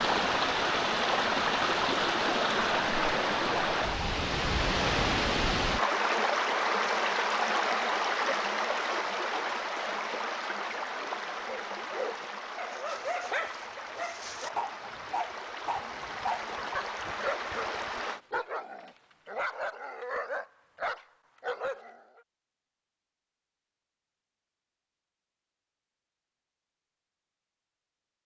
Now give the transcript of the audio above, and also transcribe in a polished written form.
(no speech)